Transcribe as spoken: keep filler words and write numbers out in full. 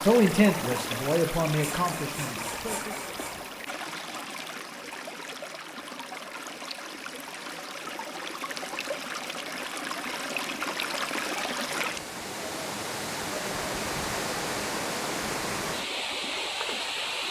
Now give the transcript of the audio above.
So intent was the boy upon the accomplishment.